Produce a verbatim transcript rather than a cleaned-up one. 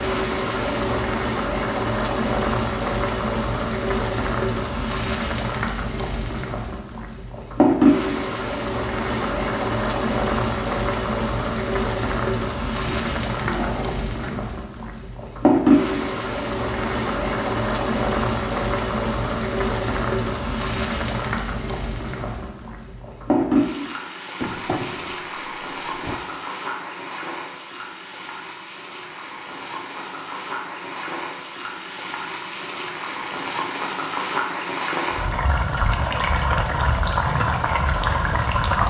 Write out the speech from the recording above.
(no speech)